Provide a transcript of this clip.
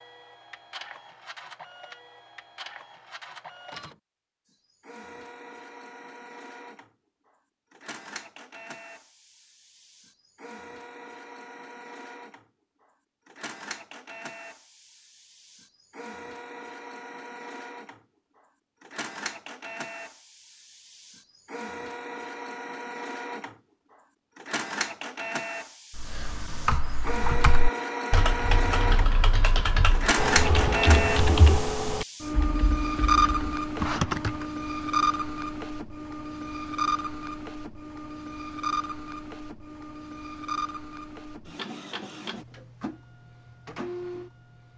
(no speech)